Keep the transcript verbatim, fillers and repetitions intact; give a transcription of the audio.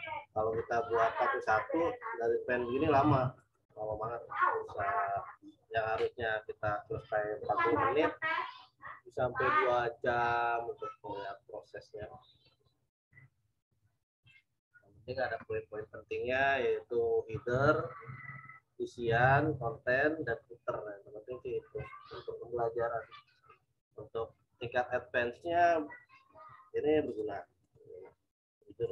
Kalau kita buat satu-satu dari pen begini lama, lama banget. Bisa yang harusnya kita selesai empat puluh menit, bisa sampai dua jam untuk melihat prosesnya. Yang penting ada poin-poin pentingnya, yaitu header, isian, konten, dan footer. Yang penting sih itu untuk pembelajaran. Untuk tingkat advance-nya ini berguna.